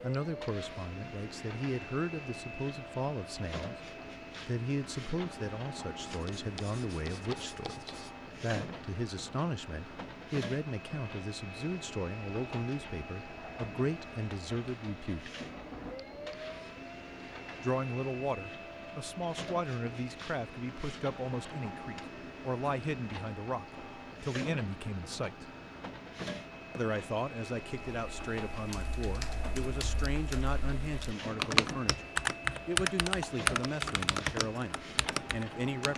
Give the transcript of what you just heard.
Another correspondent writes that he had heard of the supposed fall of snails, that he had supposed that all such stories had gone the way of witch stories, that, to his astonishment, he had read an account of this absurd story in a local newspaper of great and deserved repute. Drawing little water, a small squadron of these craft could be pushed up almost any creek, or lie hidden behind a rock, till the enemy came in sight. Further, I thought, as I kicked it out straight upon my floor, it was a strange and not unhandsome article of furniture. It would do nicely for the mess room on Carolina, and if any reference